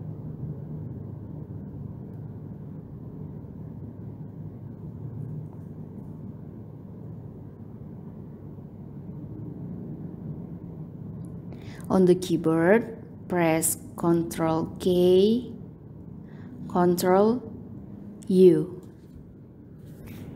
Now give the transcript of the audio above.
On the keyboard, press Ctrl K, Ctrl U.